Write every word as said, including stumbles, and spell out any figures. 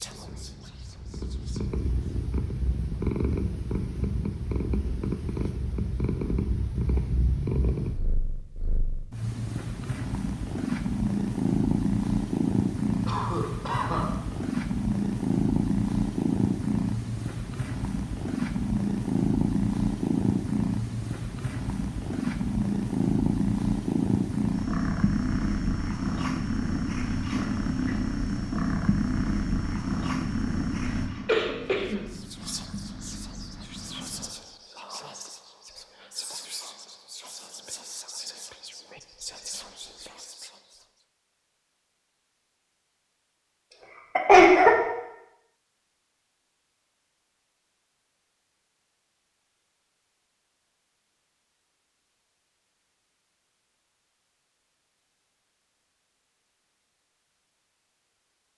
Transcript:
(no speech)